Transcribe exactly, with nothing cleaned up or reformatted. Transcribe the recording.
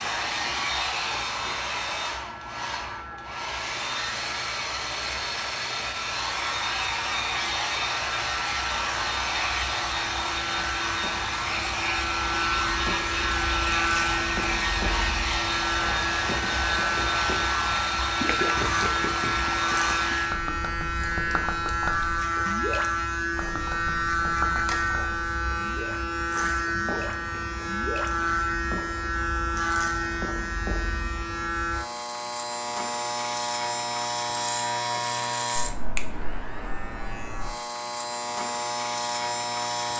(no speech)